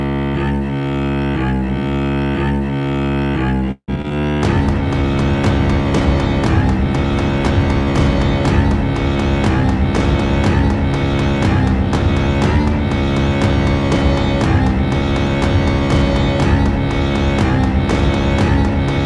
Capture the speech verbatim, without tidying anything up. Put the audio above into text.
(no speech)